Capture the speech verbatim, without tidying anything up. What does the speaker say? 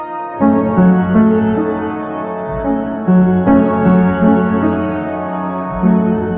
(no speech)